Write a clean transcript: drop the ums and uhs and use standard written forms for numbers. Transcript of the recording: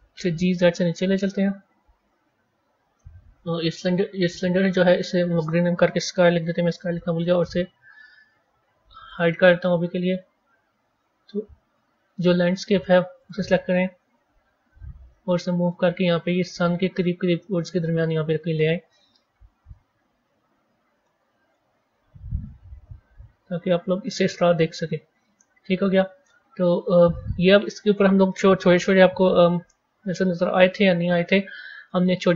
इसे GZ से नीचे ले चलते हैं। इस सिलेंडर जो है इसे ग्रीन नेम करके स्काई लिख देते हैं। मैं स्काई लिखना भूल गया और इसे हाइड कर देता हूँ अभी के लिए। तो जो लैंडस्केप है उसे सिलेक्ट करें और इसे मूव करके यहाँ पे ये सन के करीब करीब वर्ड्स के दरमियान यहाँ पे ले आए, ताकि आप लोग इसे इस तरह देख सके। ठीक हो गया। तो ये अब इसके ऊपर हम लोग छोटे छोटे आपको जैसे नजर आए थे या नहीं आए थे, हमने छोटे